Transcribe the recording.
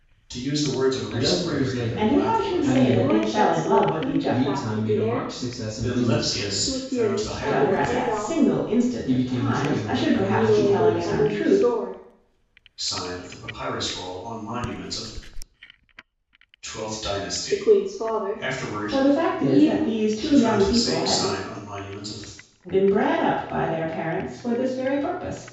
To use the words of recent word. And you actually say that they fell in love with each other. Meantime, due to Mark's success in Lipskiss throws the higher that single instant of time, I should perhaps be telling an untruth. Sign of the papyrus roll on monuments of 12th dynasty. The Queen's father. Afterward, so the fact is that these two young people have been bred up by their parents for this very purpose.